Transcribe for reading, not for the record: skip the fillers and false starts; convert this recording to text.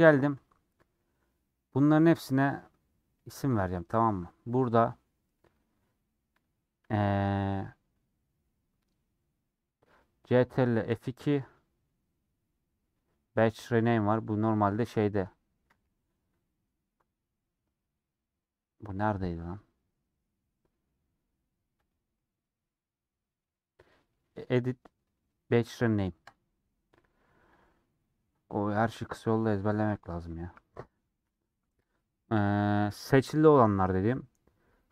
Geldim. Bunların hepsine isim vereceğim, tamam mı? Burada CTRL F2 batch rename var. Bu normalde şeyde. Bu neredeydi lan? Edit batch rename. O her şey kısa yolda ezberlemek lazım ya. Seçili olanlar dedim.